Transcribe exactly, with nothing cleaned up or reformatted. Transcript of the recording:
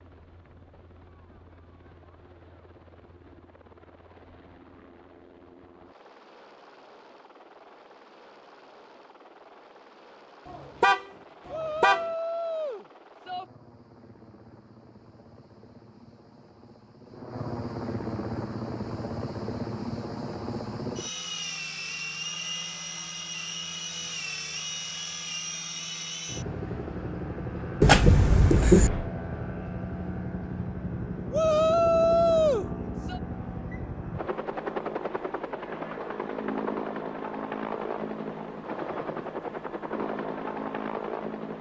(no speech)